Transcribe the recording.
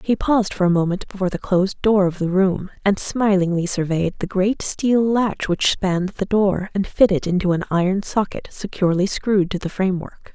He paused for a moment before the closed door of the room, and smilingly surveyed the great steel latch which spanned the door and fitted into an iron socket securely screwed to the framework.